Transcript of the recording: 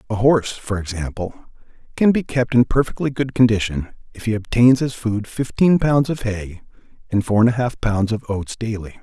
A horse, for example, can be kept in perfectly good condition if he obtains as food 15 pounds of hay and 4.5 pounds of oats daily.